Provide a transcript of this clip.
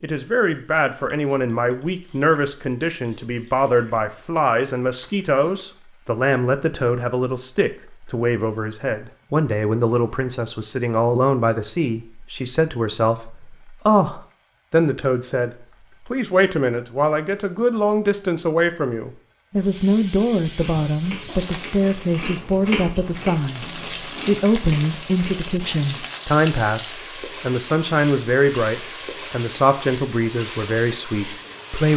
It is very bad for anyone in my weak, nervous condition to be bothered by flies and mosquitoes." The lamb let the toad have a little stick to wave over his head. One day when the little princess was sitting all alone by the sea, she said to herself, "Oh!" Then the toad said, "Please wait a minute while I get a good long distance away from you." There was no door at the bottom, but the staircase was boarded up at the side. It opened into the kitchen. Time passed, and the sunshine was very bright, and the soft gentle breezes were very sweet. "Play